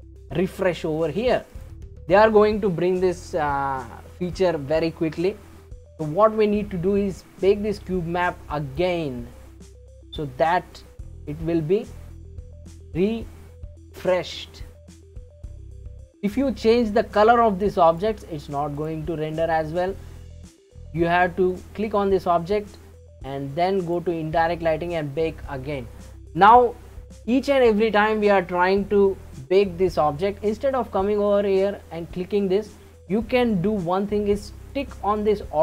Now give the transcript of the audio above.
refresh over here. They are going to bring this feature very quickly. So what we need to do is make this cube map again so that it will be refreshed. If you change the color of this object, it's not going to render as well. You have to click on this object and then go to indirect lighting and bake again. Now each and every time we are trying to bake this object, instead of coming over here and clicking this, you can do one thing is stick on this